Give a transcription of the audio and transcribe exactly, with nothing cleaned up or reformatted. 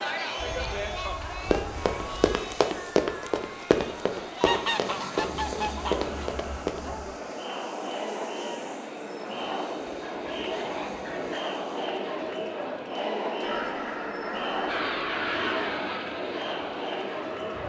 (no speech)